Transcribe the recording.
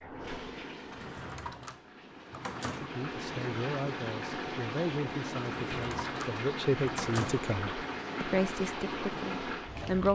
Keep the stay of your eyebrows. Your very wrinkly side will face the rich hidden scene to come. Grace, they stick quickly and broke